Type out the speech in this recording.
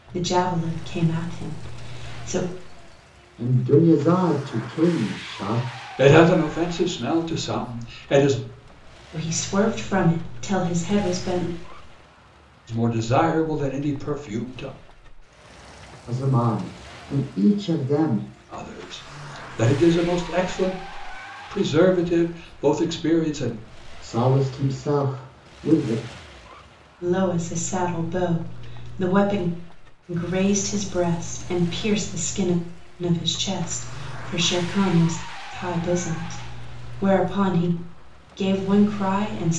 The javelin came at him. And Dunyazad took King's shot. It had an offensive smell to some. He swerved from it till his head was bent. It's more desirable than any perfume to Azaman, and each of them others, that it is a most excellent preservative, both experience and solaced himself with it. Low as a saddle bow, the weapon grazed his breast and pierced the skin of his chest, for Shere Khan was high-bosomed, whereupon he gave one cry and